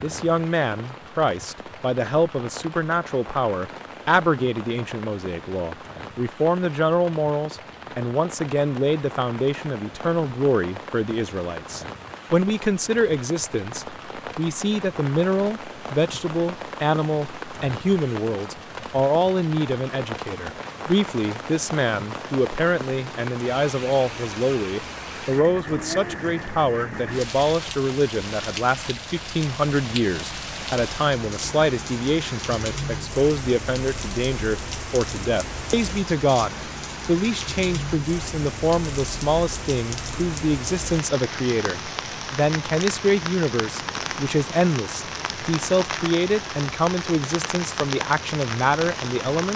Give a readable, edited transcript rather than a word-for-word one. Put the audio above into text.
This young man, Christ, by the help of a supernatural power, abrogated the ancient Mosaic law, reformed the general morals, and once again laid the foundation of eternal glory for the Israelites. When we consider existence, we see that the mineral, vegetable, animal, and human worlds are all in need of an educator. Briefly, this man, who apparently, and in the eyes of all, was lowly, arose with such great power that he abolished a religion that had lasted 1,500 years, at a time when the slightest deviation from it exposed the offender to danger or to death. Praise be to God! The least change produced in the form of the smallest thing proves the existence of a creator. Then can this great universe, which is endless, be self-created and come into existence from the action of matter and the elements?